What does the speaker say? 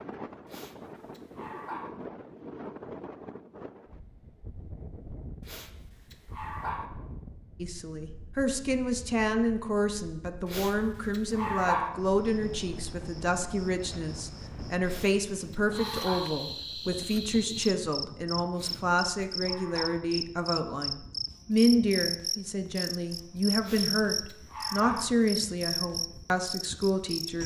Hastily. Her skin was tanned and coarsened, but the warm crimson blood glowed in her cheeks with a dusky richness, and her face was a perfect oval, with features chiseled in almost classic regularity of outline. "Min, dear," he said gently, "you have been hurt. Not seriously, I hope." School teacher